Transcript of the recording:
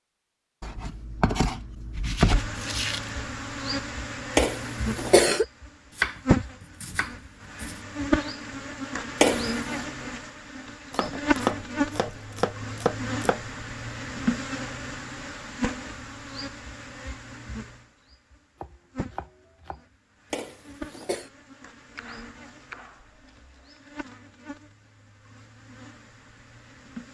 (no speech)